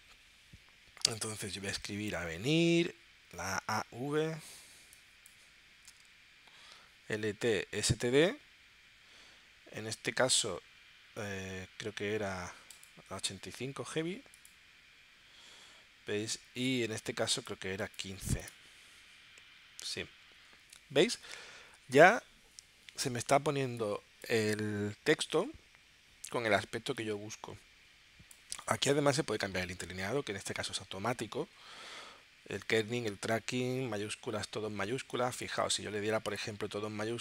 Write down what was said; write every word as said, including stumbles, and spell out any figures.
Entonces yo voy a escribir avenir, la A V, L T S T D. En este caso eh, creo que era ochenta y cinco heavy. ¿Veis? Y en este caso creo que era quince. Sí. ¿Veis? Ya se me está poniendo el texto con el aspecto que yo busco. Aquí además se puede cambiar el interlineado, que en este caso es automático. El kerning, el tracking, mayúsculas, todo en mayúsculas. Fijaos, si yo le diera, por ejemplo, todo en mayúsculas,